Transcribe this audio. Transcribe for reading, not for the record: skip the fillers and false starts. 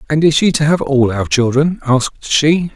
"And is she to have all our children?" asked she.